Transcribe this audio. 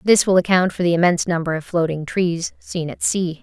This will account for the immense number of floating trees seen at sea.